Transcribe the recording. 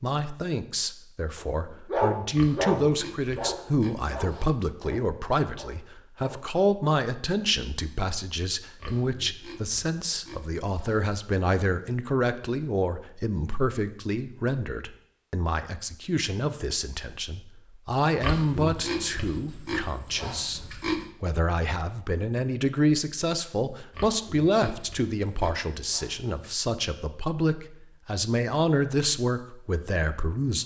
My thanks, therefore, are due to those critics who, either publicly or privately, have called my attention to passages in which the sense of the author has been either incorrectly or imperfectly rendered. In my execution of this intention, I am but too conscious. Whether I have been in any degree successful must be left to the impartial decision of such of the public as may honor this work with their perusal.